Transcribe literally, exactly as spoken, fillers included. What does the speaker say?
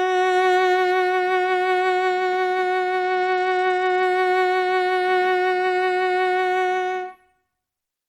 (no speech)